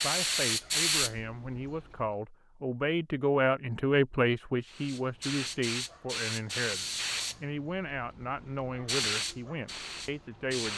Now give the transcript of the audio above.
By faith Abraham, when he was called, obeyed to go out into a place which he was to receive for an inheritance. And he went out, not knowing whither he went. That they were